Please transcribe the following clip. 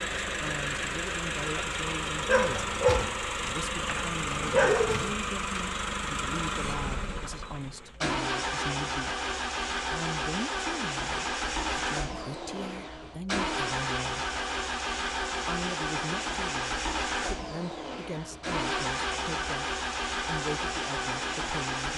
This could become the most really document and to leave the lab as honest as may be. I'm going to know you're prettier than you ever were. I never was not too late, put them against the lamppost, took them, and waited the advent of the pain.